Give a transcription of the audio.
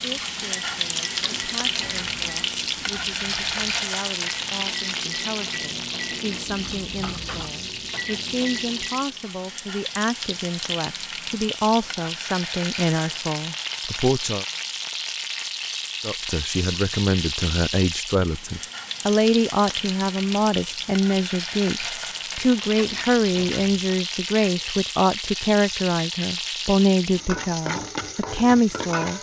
Spiritual affairs is passive intellect, which is in potentiality to all things intelligible, is something in the soul, which seems impossible for the active intellect to be also something in our soul. The poor child doctor she had recommended to her aged relative. A lady ought to have a modest and measured gait. Too great hurry injures the grace which ought to characterize her. Bonnet du Pichard. A camisole